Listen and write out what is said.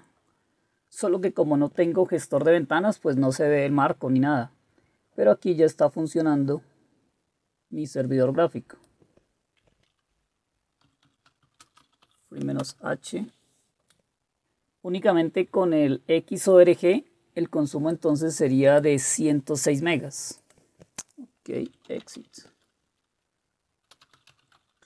Solo que como no tengo gestor de ventanas, pues no se ve el marco ni nada. Pero aquí ya está funcionando mi servidor gráfico. Free-H. Únicamente con el XORG el consumo entonces sería de 106 megas. Ok, exit.